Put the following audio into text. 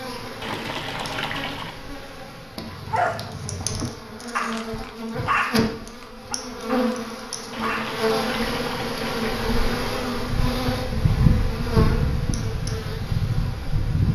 (no speech)